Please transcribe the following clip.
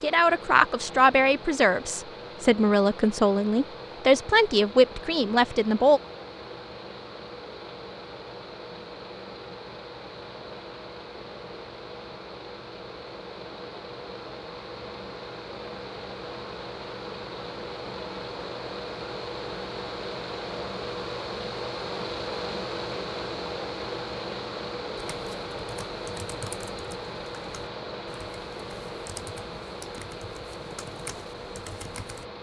"Get out a crock of strawberry preserves," said Marilla consolingly. "There's plenty of whipped cream left in the bowl."